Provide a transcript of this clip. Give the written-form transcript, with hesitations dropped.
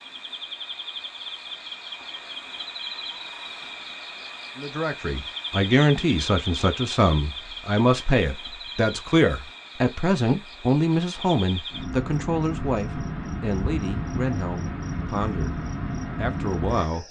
In the directory, I guarantee such and such a sum. I must pay it. That's clear. At present, only Mrs. Holman, the controller's wife, and Lady Rehnhjelm pondered. After a while,